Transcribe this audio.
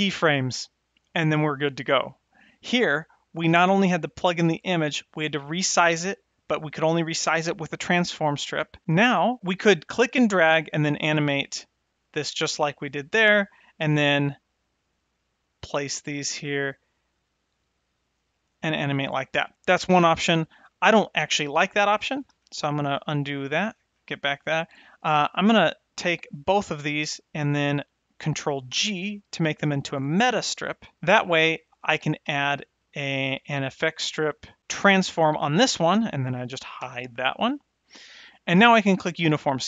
keyframes, and then we're good to go. Here, we not only had to plug in the image, we had to resize it, but we could only resize it with a transform strip. Now we could click and drag and then animate this just like we did there, and then place these here and animate like that. That's one option. I don't actually like that option, so I'm gonna undo that, get back that. I'm gonna take both of these and then Control G to make them into a meta strip. That way I can add an effect strip transform on this one, and then I just hide that one. And now I can click Uniform